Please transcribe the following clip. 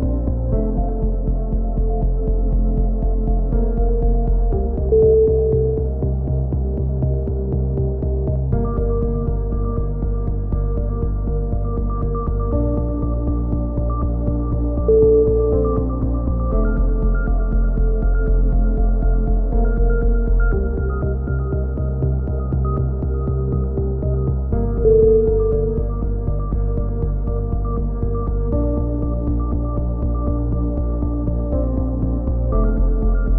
(no speech)